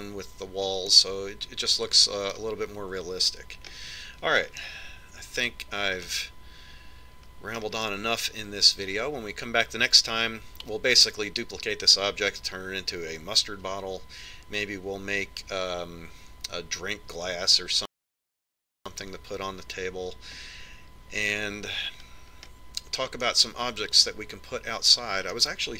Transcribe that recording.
with the walls, so it just looks a little bit more realistic. Alright, I think I've rambled on enough in this video. When we come back the next time, we'll basically duplicate this object, turn it into a mustard bottle. Maybe we'll make a drink glass or something to put on the table, and talk about some objects that we can put outside. I was actually